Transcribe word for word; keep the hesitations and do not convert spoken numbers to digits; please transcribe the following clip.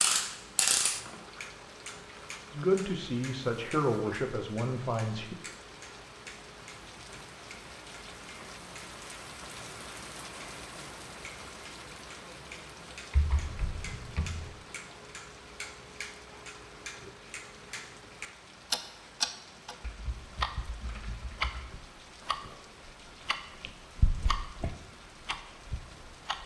Good to see such hero worship as one finds here.